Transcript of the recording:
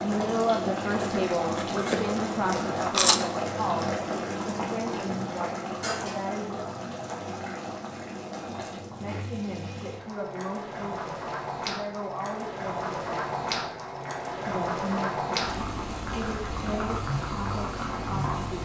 Middle of the first table, which spans across the upper and lower halls, stands Mrs. White, the battered widow. Next to him sit two of the most aged, Roberto always showed her the best. Then he moved quickly. It is close, compact, and often deep.